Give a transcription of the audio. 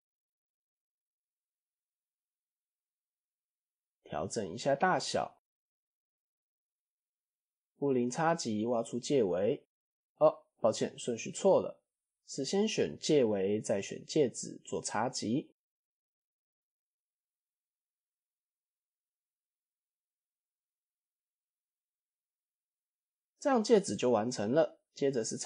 调整一下大小，布林插极挖出界围。抱歉，顺序错了，是先选界围，再选介质做插极。这样介质就完成了，接着是